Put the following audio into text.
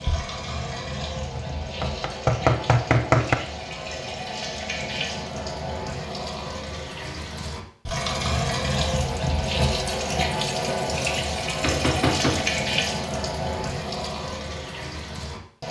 (no speech)